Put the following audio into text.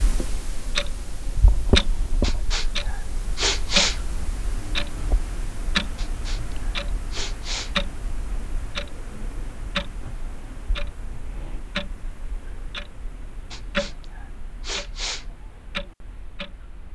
(no speech)